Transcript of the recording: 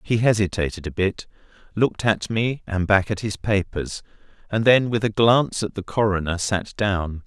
He hesitated a bit, looked at me and back at his papers, and then with a glance at the coroner sat down.